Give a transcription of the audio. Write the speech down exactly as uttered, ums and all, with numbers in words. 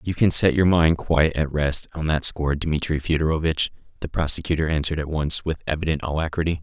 You can set your mind quite at rest on that score, Dmitry Fyodorovich, the prosecutor answered at once with evident alacrity.